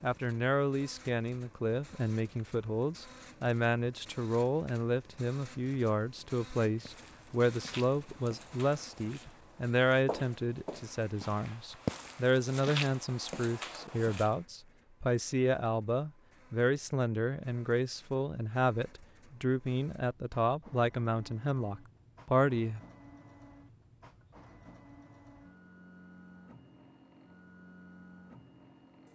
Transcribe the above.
After narrowly scanning the cliff and making footholds, I managed to roll and lift him a few yards to a place where the slope was less steep, and there I attempted to set his arms. There is another handsome spruce hereabouts, Picea alba, very slender and graceful in habit, drooping at the top like a mountain hemlock. Party.